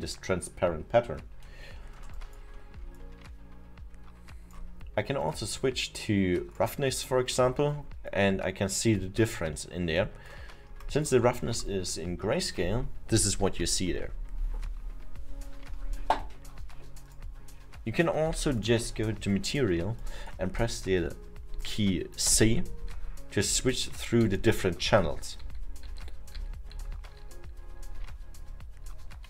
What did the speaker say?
this transparent pattern. I can also switch to roughness, for example, and I can see the difference in there. Since the roughness is in grayscale, this is what you see there. You can also just go to material and press the key C to switch through the different channels.